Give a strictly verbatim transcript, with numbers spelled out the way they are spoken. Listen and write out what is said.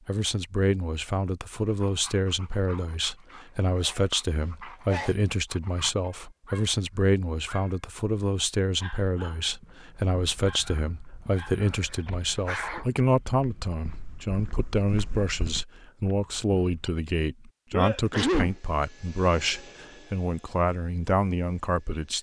Ever since Braden was found at the foot of those stairs in Paradise, and I was fetched to him, I've been interested myself. Ever since Braden was found at the foot of those stairs in Paradise, and I was fetched to him, I've been interested myself. Like an automaton, John put down his brushes and walked slowly to the gate. John took his paint pot and brush and went clattering down the uncarpeted stairs.